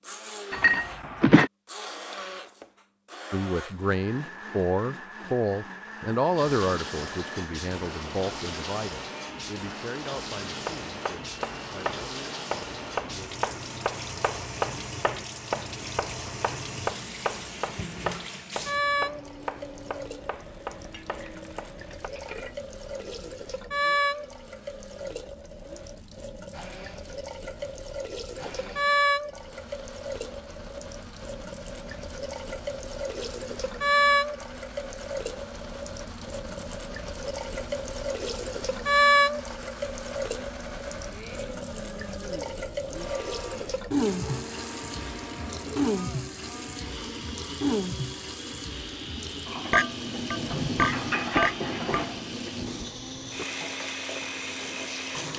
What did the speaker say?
with grain, ore, coal, and all other articles which can be handled in bulk and divided, will be carried out by machines which, by rotary